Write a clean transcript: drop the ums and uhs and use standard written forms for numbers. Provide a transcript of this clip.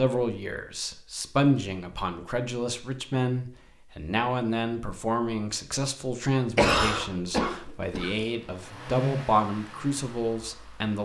several years, sponging upon credulous rich men, and now and then performing successful transmutations by the aid of double-bottomed crucibles and the